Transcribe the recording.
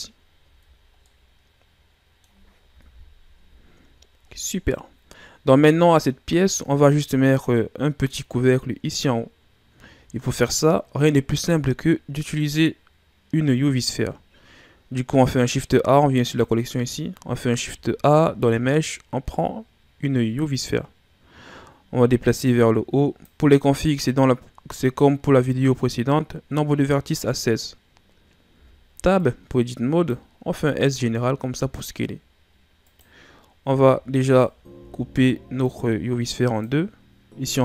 Super. Donc maintenant, à cette pièce, on va juste mettre un petit couvercle ici en haut. Et pour faire ça, rien n'est plus simple que d'utiliser une UV sphère. Du coup, on fait un Shift A, on vient sur la collection ici. On fait un Shift A dans les mèches, on prend une UV sphère. On va déplacer vers le haut. Pour les configs, c'est comme pour la vidéo précédente, nombre de vertices à 16. Tab pour Edit Mode, on fait un S général comme ça pour scaler. On va déjà couper notre UV sphère en deux. Ici,